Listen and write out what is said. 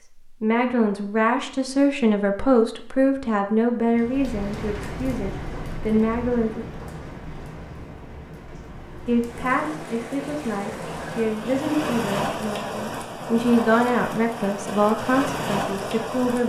Magdalene's rash assertion of her post proved to have no better reason to excuse it than Magdalene's. She had passed a sleepless night, she had risen fever, and she had gone out reckless of all consequences to cool her